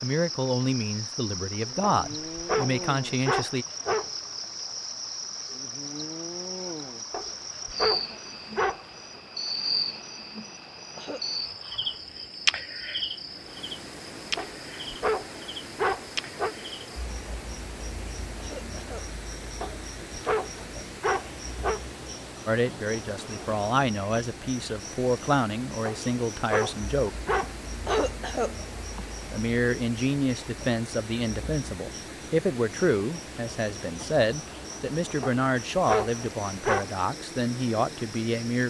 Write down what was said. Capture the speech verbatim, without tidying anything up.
A miracle only means the liberty of God. We may conscientiously it very justly, for all I know, as a piece of poor clowning or a single tiresome joke. A mere ingenious defense of the indefensible. If it were true, as has been said, that Mister Bernard Shaw lived upon paradox, then he ought to be a mere